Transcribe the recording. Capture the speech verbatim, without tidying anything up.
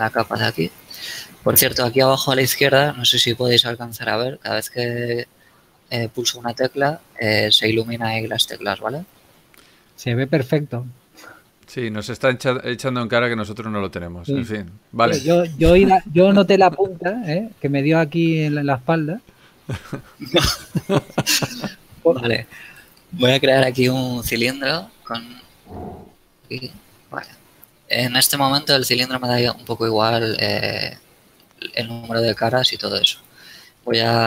capas aquí. Por cierto, aquí abajo a la izquierda, no sé si podéis alcanzar a ver, cada vez que eh, pulso una tecla, eh, se ilumina ahí las teclas, ¿vale? Se ve perfecto. Sí, nos está echando en cara que nosotros no lo tenemos, sí. En fin, vale. Yo, yo, yo, yo noté la punta, ¿eh? Que me dio aquí en la, en la espalda. Vale, voy a crear aquí un cilindro con... Aquí. Vale. En este momento el cilindro me da un poco igual eh, el número de caras y todo eso. Voy a